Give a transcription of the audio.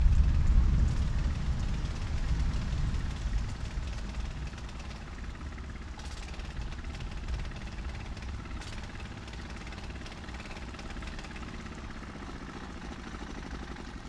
(no speech)